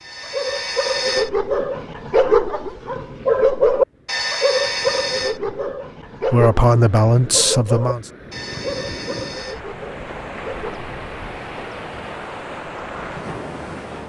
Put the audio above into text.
Whereupon the balance of the monster